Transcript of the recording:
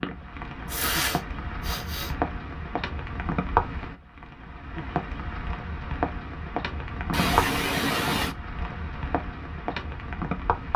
(no speech)